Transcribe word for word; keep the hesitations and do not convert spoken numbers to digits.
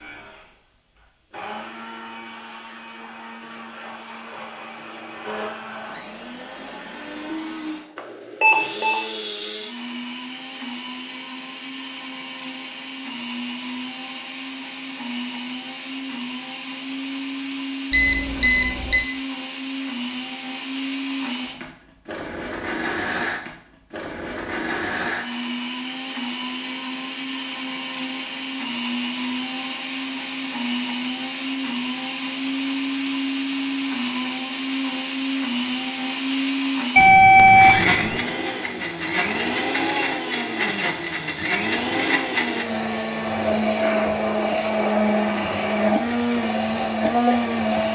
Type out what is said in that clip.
(no speech)